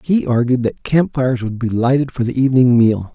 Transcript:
He argued that campfires would be lighted for the evening meal.